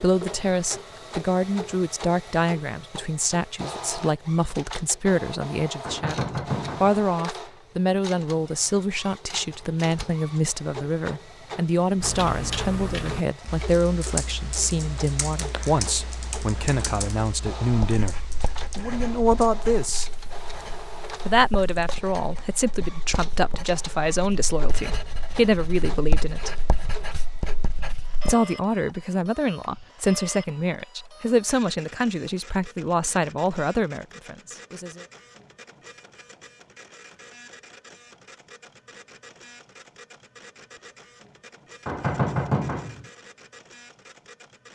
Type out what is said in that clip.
Below the terrace, the garden drew its dark diagrams between statues that stood like muffled conspirators on the edge of the shadow. Farther off, the meadows unrolled a silver-shot tissue to the mantling of mist above the river, and the autumn stars trembled overhead like their own reflections seen in dim water. Once, when Kennicott announced at noon dinner, "What do you know about this?" For that motive, after all, had simply been trumped up to justify his own disloyalty. He had never really believed in it. It's all the odder because my mother-in-law, since her second marriage, has lived so much in the country that she's practically lost sight of all her other American friends. It was as if...